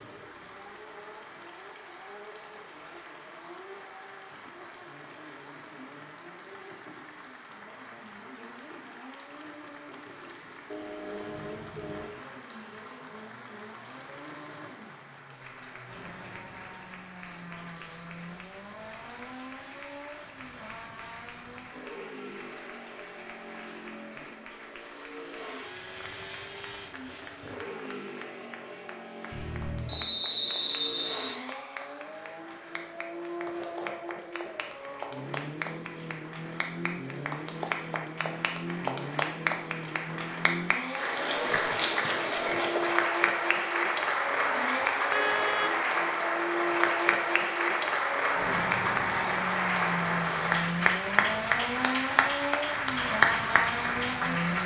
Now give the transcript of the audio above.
(no speech)